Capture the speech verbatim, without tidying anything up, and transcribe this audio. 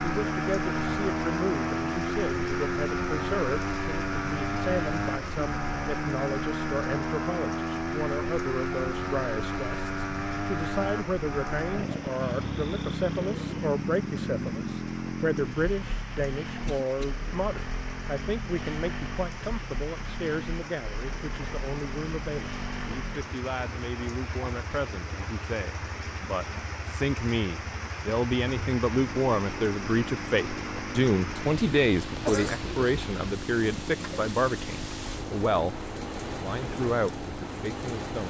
Just because if you see it removed and consumed, you didn't have it preserved, then it could be examined by some ethnologist or anthropologist, one or other of those Dryas tests, to decide whether remains are dolichocephalous or brachycephalous, whether British, Danish, or modern. I think we can make you quite comfortable upstairs in the gallery, which is the only room available. You fifty lads may be lukewarm at present, as you say, but think me, they'll be anything but lukewarm if there's a breach of faith. June, twenty days before the expiration of the period fixed by Barbicane. The well, lined throughout with its faithful stone,